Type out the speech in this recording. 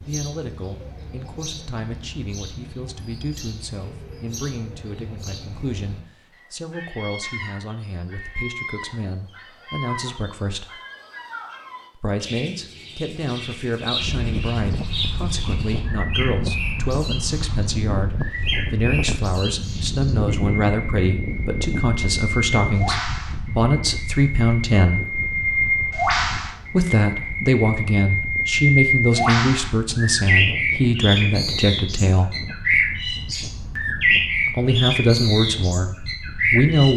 The analytical, in course of time achieving what he feels to be due to himself, in bringing to a dignified conclusion several quarrels he has on hand with the pastry cook's man, announces breakfast. Bridesmaids kept down for fear of outshining bride, consequently not girls, 12 and 6 a yard. Veneering's flowers, snub-nosed one rather pretty, but too conscious of her stockings. Bonnets £3.10. With that, they walk again, she making those angry spurts in the sand, he dragging that dejected tail. Only half a dozen words more. We know